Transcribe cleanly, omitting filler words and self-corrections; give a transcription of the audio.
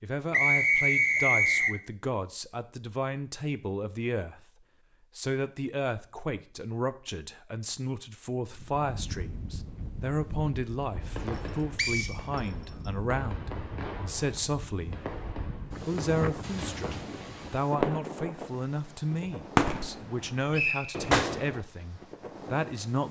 If ever I have played dice with the gods at the divine table of the earth, so that the earth quaked and ruptured and snorted forth fire streams, thereupon did Life look thoughtfully behind and around, and said softly, "O Zarathustra, thou art not faithful enough to me, which knoweth how to taste everything. That is not